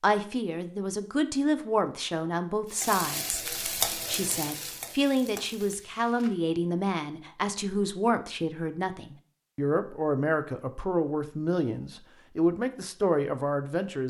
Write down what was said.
I fear there was a good deal of warmth shown on both sides, she said, feeling that she was calumniating the man as to whose warmth she had heard nothing. Europe or America, a pearl worth millions. It would make the story of our adventures